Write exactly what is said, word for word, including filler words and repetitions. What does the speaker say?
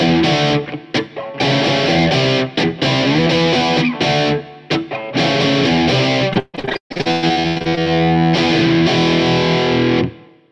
(no speech)